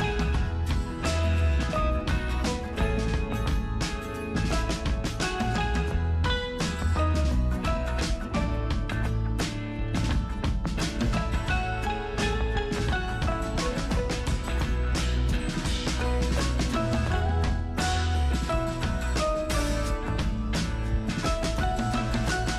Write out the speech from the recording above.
(no speech)